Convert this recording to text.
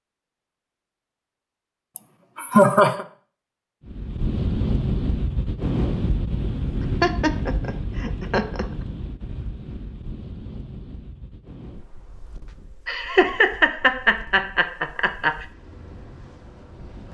(no speech)